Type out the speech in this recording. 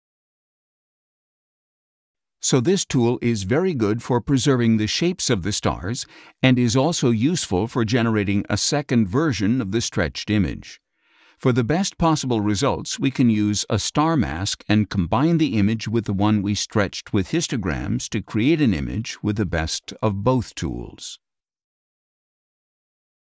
So this tool is very good for preserving the shapes of the stars and is also useful for generating a second version of the stretched image. For the best possible results, we can use a star mask and combine the image with the one we stretched with histograms to create an image with the best of both tools.